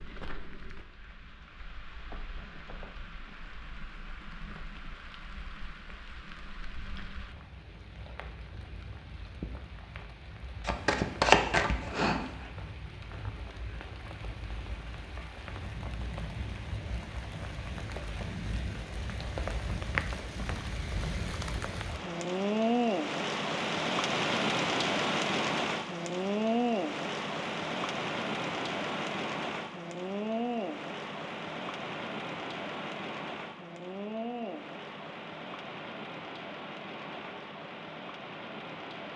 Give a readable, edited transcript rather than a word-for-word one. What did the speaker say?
(no speech)